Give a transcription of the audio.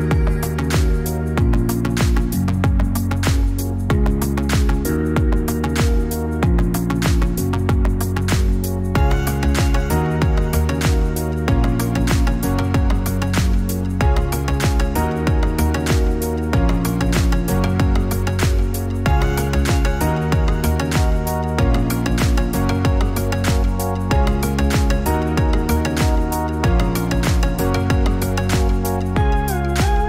(no speech)